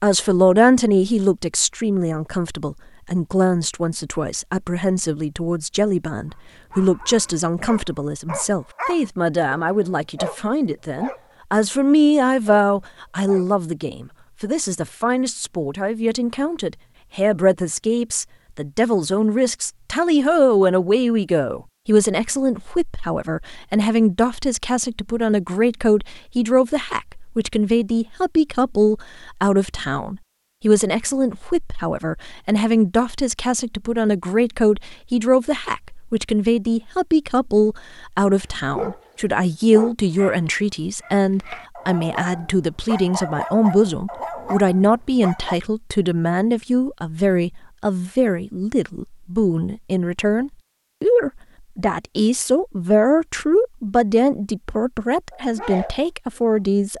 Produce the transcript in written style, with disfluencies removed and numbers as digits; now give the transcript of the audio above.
As for Lord Antony, he looked extremely uncomfortable and glanced once or twice apprehensively towards Jellyband, who looked just as uncomfortable as himself. "Faith, madame, I would like you to find it then. As for me, I vow I love the game, for this is the finest sport I have yet encountered. Hairbreadth escapes, the devil's own risks, tally-ho, and away we go." He was an excellent whip, however, and having doffed his cassock to put on a greatcoat, he drove the hack, which conveyed the happy couple out of town. He was an excellent whip, however, and having doffed his cassock to put on a greatcoat, he drove the hack, which conveyed the happy couple out of town. Should I yield to your entreaties, and, I may add, to the pleadings of my own bosom, would I not be entitled to demand of you a very little boon in return? That is so very true, but then the portrait has been taken for these